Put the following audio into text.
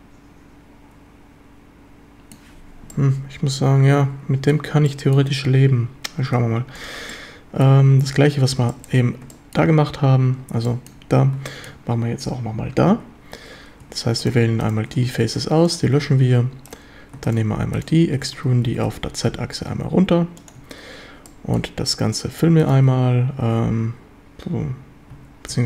Ich muss sagen, ja, mit dem kann ich theoretisch leben. Schauen wir mal. Das gleiche, was wir eben da gemacht haben, also da, machen wir jetzt auch nochmal da. Das heißt, wir wählen einmal die Faces aus, die löschen wir. Dann nehmen wir einmal die, extruden die auf der Z-Achse einmal runter. Und das Ganze filmen wir einmal,